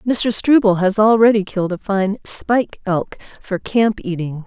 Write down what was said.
Mr. Struble has already killed a fine spike elk for camp eating.